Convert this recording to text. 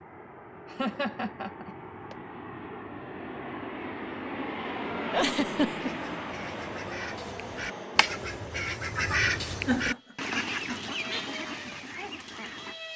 (no speech)